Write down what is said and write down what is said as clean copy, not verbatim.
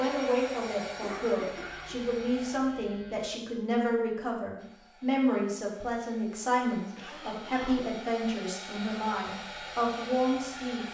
went away from it for good, she would leave something that she could never recover, memories of pleasant excitement, of happy adventures in her mind, of warm sleep